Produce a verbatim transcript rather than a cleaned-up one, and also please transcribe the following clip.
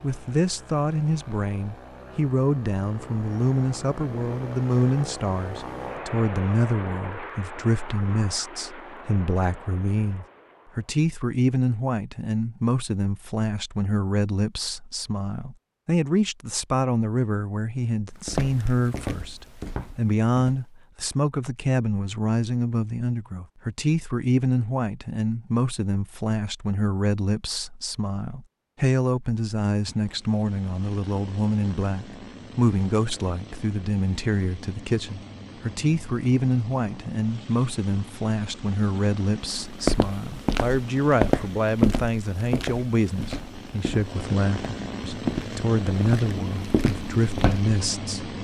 With this thought in his brain, he rode down from the luminous upper world of the moon and stars toward the netherworld of drifting mists and black ravines. Her teeth were even and white, and most of them flashed when her red lips smiled. They had reached the spot on the river where he had seen her first, and beyond, the smoke of the cabin was rising above the undergrowth. Her teeth were even and white, and most of them flashed when her red lips smiled. Hale opened his eyes next morning on the little old woman in black, moving ghost-like through the dim interior to the kitchen. Her teeth were even and white, and most of them flashed when her red lips smiled. "Served you right for blabbing things that ain't your business," he shook with laughter, toward the netherworld of drifting mists